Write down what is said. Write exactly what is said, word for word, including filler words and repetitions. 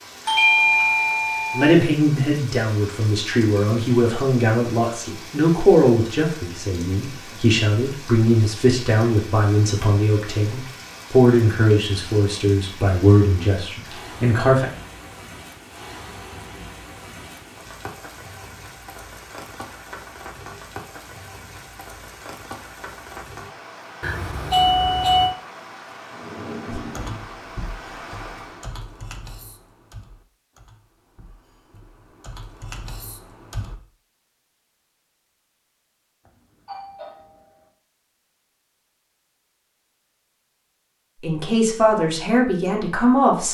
Let him hang head downward from this tree whereon he would have hung gallant Locksley. No quarrel with Geoffrey, say you, he shouted, bringing his fist down with violence upon the oak table. Ford encouraged his foresters by word and gesture. And Carfax. In case father's hair began to come off